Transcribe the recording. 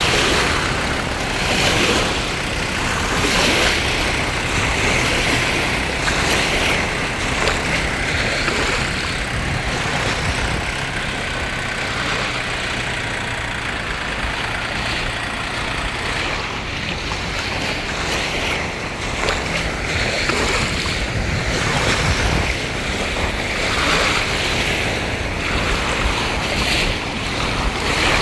(no speech)